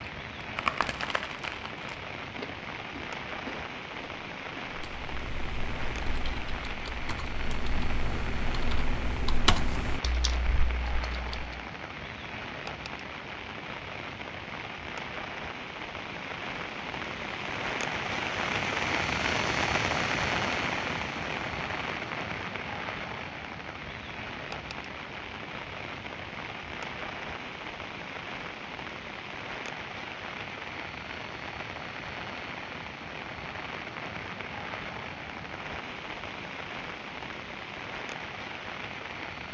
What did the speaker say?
(no speech)